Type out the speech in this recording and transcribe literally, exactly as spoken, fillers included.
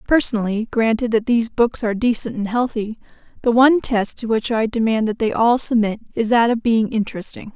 Personally, granted that these books are decent and healthy, the one test to which I demand that they all submit is that of being interesting.